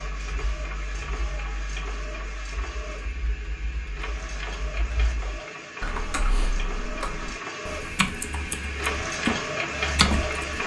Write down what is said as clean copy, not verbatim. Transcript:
(no speech)